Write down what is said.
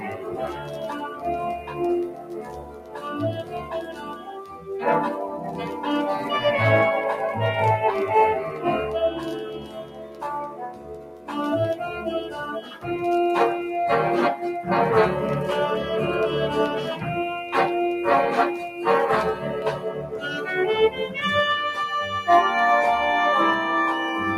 (no speech)